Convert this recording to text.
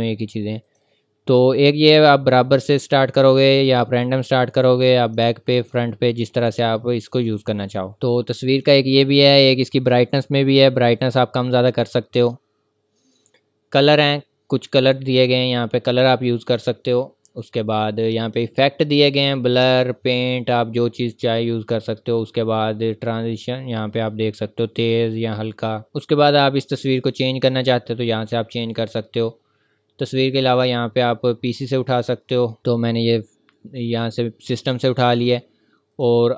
एक ही चीज़ें। तो एक ये आप बराबर से स्टार्ट करोगे या आप रैंडम स्टार्ट करोगे, आप बैक पे फ्रंट पे जिस तरह से आप इसको यूज़ करना चाहो। तो तस्वीर का एक ये भी है, एक इसकी ब्राइटनेस में भी है, ब्राइटनेस आप कम ज़्यादा कर सकते हो। कलर हैं, कुछ कलर दिए गए हैं यहाँ पे, कलर आप यूज़ कर सकते हो। उसके बाद यहाँ पे इफ़ेक्ट दिए गए हैं, ब्लर, पेंट, आप जो चीज़ चाहे यूज़ कर सकते हो। उसके बाद ट्रांजिशन यहाँ पे आप देख सकते हो, तेज़ या हल्का। उसके बाद आप इस तस्वीर को चेंज करना चाहते हो तो यहाँ से आप चेंज कर सकते हो। तस्वीर के अलावा यहाँ पे आप पीसी से उठा सकते हो, तो मैंने ये यहाँ से सिस्टम से उठा लिया और